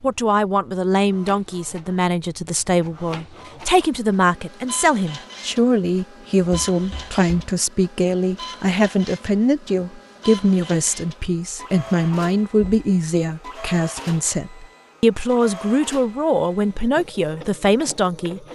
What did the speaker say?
"What do I want with a lame donkey?" said the manager to the stable boy. "Take him to the market and sell him." "Surely," he resumed, trying to speak gaily, "I haven't offended you. Give me rest and peace, and my mind will be easier," Catherine said. The applause grew to a roar when Pinocchio, the famous donkey,